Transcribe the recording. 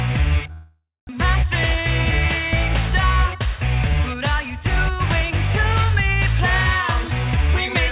(no speech)